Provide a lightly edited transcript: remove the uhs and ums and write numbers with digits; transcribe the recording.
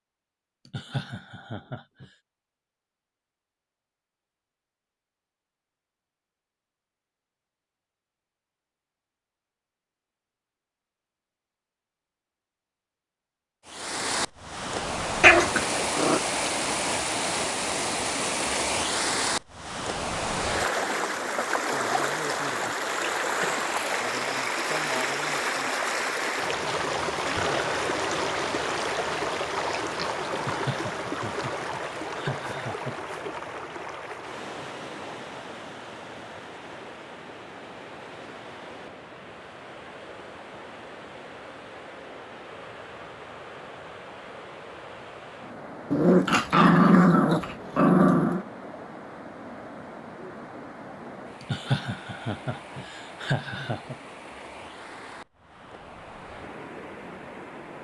(no speech)